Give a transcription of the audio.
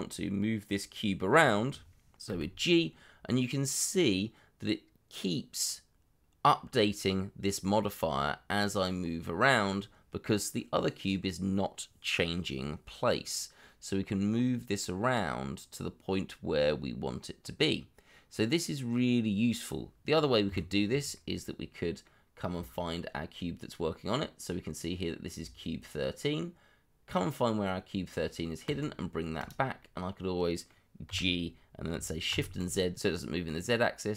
to move this cube around, so with G, and you can see that it keeps updating this modifier as I move around because the other cube is not changing place. So we can move this around to the point where we want it to be. So this is really useful. The other way we could do this is that we could come and find our cube that's working on it. So we can see here that this is cube 13. Come and find where our cube 13 is hidden and bring that back. And I could always G and then let's say Shift and Z so it doesn't move in the Z axis.